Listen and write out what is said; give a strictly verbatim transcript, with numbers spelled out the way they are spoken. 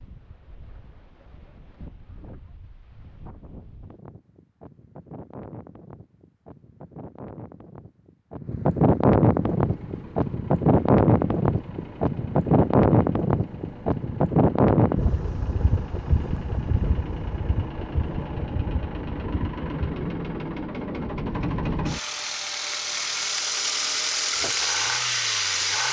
(no speech)